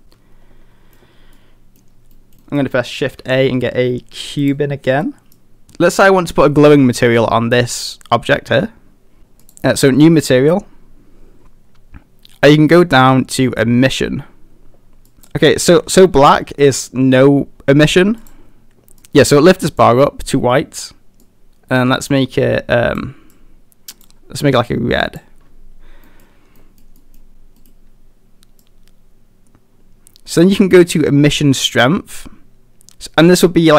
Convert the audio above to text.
I'm going to press Shift A and get a cube in again. Let's say I want to put a glowing material on this object here. So new material. You can go down to emission. Okay, so black is no emission. Yeah, so lift this bar up to white, and let's make it like a red. So then you can go to emission strength, and this will be